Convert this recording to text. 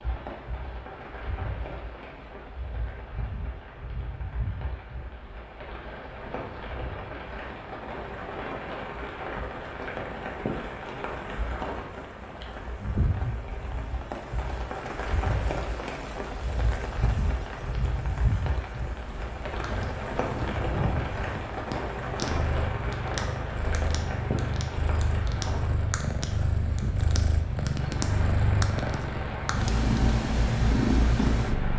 (no speech)